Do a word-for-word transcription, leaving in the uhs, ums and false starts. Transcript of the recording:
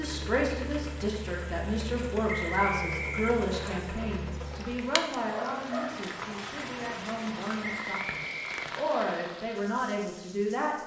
Disgrace to this district that Mister Forbes allows his girlish campaign to be run by a lot of misses who should be at home darning stockings. Or, if they were not able to do that,